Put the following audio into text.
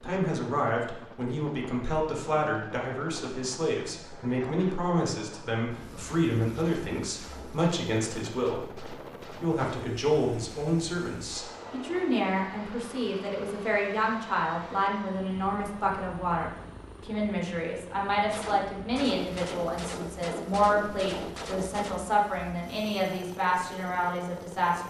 Time has arrived when he will be compelled to flatter divers of his slaves, and make many promises to them of freedom and other things, much against his will. He will have to cajole his own servants. He drew near and perceived that it was a very young child laden with an enormous bucket of water. Human miseries. I might have selected many individual instances more replete with essential suffering than any of these vast generalities of disaster.